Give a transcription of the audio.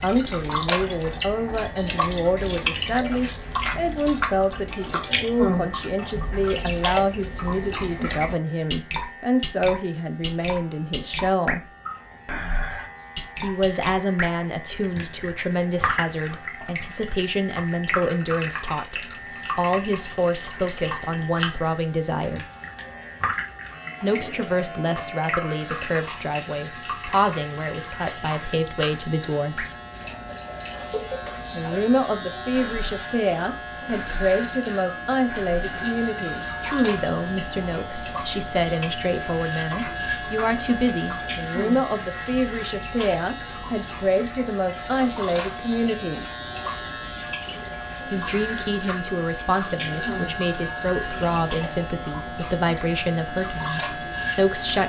uncle knew naval was over and the new order was established, Edwin felt that he could still conscientiously allow his timidity to govern him, and so he had remained in his shell. He was as a man attuned to a tremendous hazard, anticipation and mental endurance taut, all his force focused on one throbbing desire. Noakes traversed less rapidly the curved driveway, pausing where it was cut by a paved way to the door. The rumor of the feverish affair had spread to the most isolated communities. Truly though, Mr. Noakes, she said in a straightforward manner, you are too busy. The rumor of the feverish affair had spread to the most isolated communities. His dream keyed him to a responsiveness which made his throat throb in sympathy with the vibration of her tones. Noakes shut